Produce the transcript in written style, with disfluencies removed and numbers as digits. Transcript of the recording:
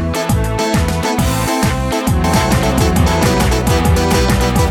(no speech)